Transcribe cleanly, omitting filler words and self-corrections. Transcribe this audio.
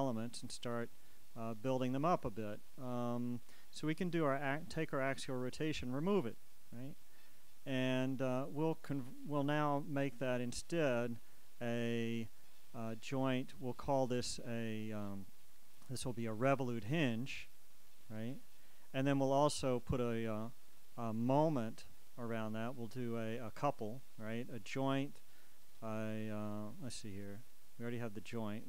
elements and start building them up a bit. So we can do take our axial rotation, remove it, right? And we'll now make that instead a joint. We'll call this this will be a revolute hinge, right? And then we'll also put a moment around that. We'll do a couple, right? A joint. Let's see here. We already have the joint.